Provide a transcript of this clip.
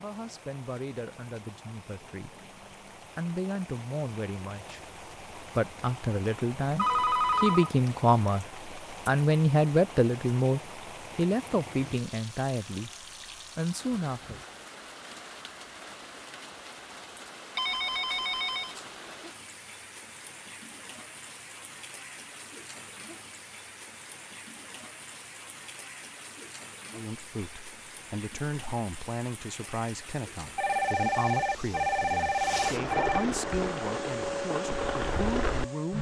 Her husband buried her under the juniper tree and began to mourn very much. But after a little time, he became calmer, and when he had wept a little more, he left off weeping entirely, and soon after, fruit and returned home planning to surprise Kennicott with an omelette creole for dinner. Gave her unskilled work and of course her food and room